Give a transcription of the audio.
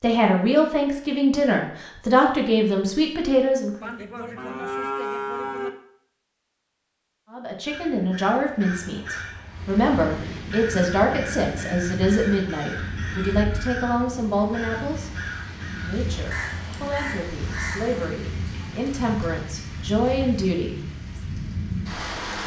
They had a real Thanksgiving dinner. The doctor gave them sweet potatoes and a chicken and a jar of mincemeat. Remember, it's as dark at 6 as it is at midnight. Would you like to take along some Baldwin apples? Nature, philanthropy, slavery, intemperance, joy, and duty.